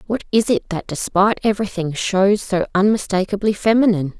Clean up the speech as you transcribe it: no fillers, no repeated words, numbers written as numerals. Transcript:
What is it that, despite everything, shows so unmistakably feminine?